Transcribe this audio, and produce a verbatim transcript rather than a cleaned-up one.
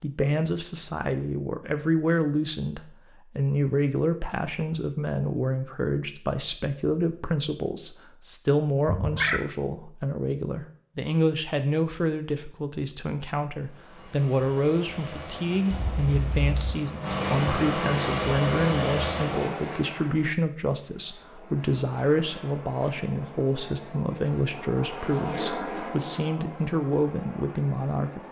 The bands of society were everywhere loosened, and the irregular passions of men were encouraged by speculative principles still more unsocial and irregular. The English had no further difficulties to encounter than what arose from fatigue in the advanced season, on pretense of rendering more simple the distribution of justice, were desirous of abolishing the whole system of English jurisprudence, which seemed interwoven with the monarchy.